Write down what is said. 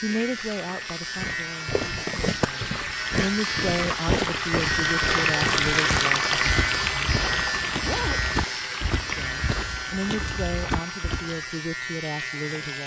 He made his way out by the front door and through the courtyard. In this way, onto the field, Digger stood after Lily's walk with the next child. And in this way, onto the field through which he had asked Lily to walk.